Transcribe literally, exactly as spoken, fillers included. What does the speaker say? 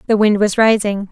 The wind was rising.